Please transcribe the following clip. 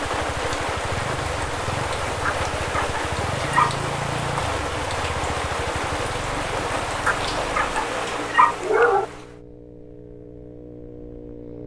(no speech)